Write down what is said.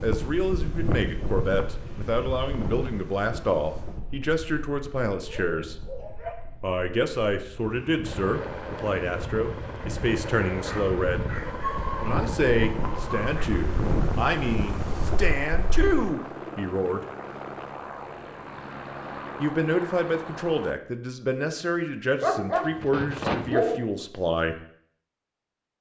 As real as you can make it, Corbett. Without allowing the building to blast off, he gestured towards the pilot's chairs. I guess I sorta did, sir, replied Astro, his face turning a slow red. When I say stand to, I mean stand to, he roared. You've been notified by the control deck that it has been necessary to jettison 3/4 of your fuel supply.